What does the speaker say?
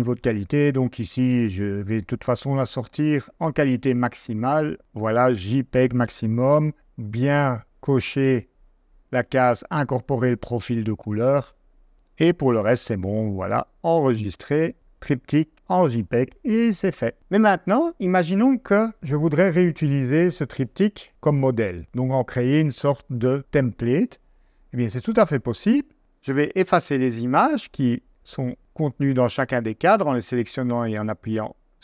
Niveau de qualité, donc ici, je vais de toute façon la sortir en qualité maximale. Voilà, JPEG maximum. Bien cocher la case incorporer le profil de couleur. Et pour le reste, c'est bon, voilà, enregistrer, triptyque en JPEG et c'est fait. Mais maintenant, imaginons que je voudrais réutiliser ce triptyque comme modèle. Donc en créer une sorte de template. Eh bien, c'est tout à fait possible. Je vais effacer les images qui sont contenues dans chacun des cadres en les sélectionnant et en appuyant